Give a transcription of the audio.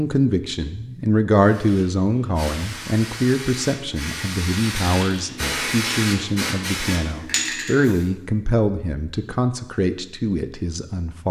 conviction in regard to his own calling and clear perception of the hidden powers and future mission of the piano early compelled him to consecrate to it his unfaltering